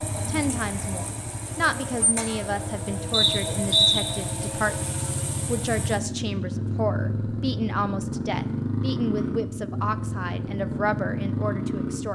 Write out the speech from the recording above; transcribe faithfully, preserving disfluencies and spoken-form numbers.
ten times more. Not because many of us have been tortured in the detective department, which are just chambers of horror, beaten almost to death, beaten with whips of oxhide and of rubber in order to extort